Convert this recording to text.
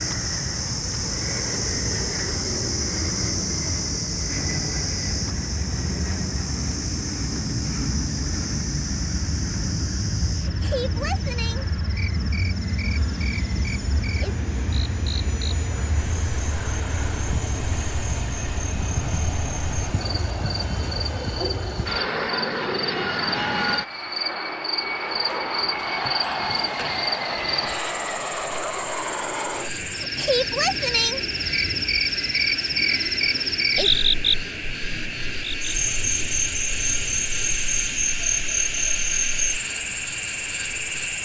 Keep listening. Keep listening.